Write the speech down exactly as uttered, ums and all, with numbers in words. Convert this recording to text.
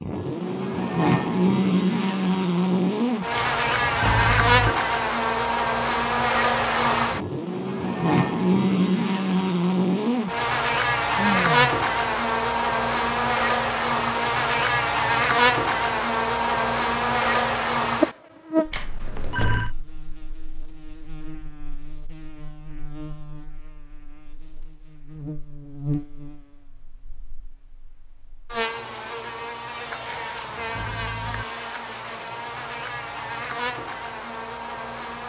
(no speech)